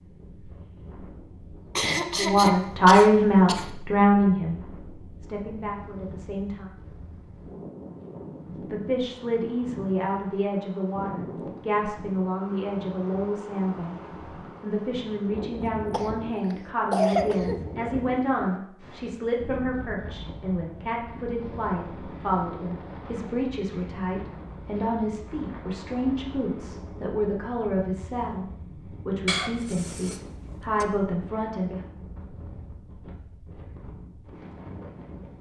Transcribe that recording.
The water tired him out, drowning him, stepping backward at the same time. The fish slid easily out of the edge of the water, gasping along the edge of a low sandbank, and the fisherman, reaching down with one hand, caught him in the heels. As he went on, she slid from her perch, and with cat-footed flight followed him. His breeches were tight, and on his feet were strange boots that were the color of his saddle, which was Beeston's feet, high both in front and behind.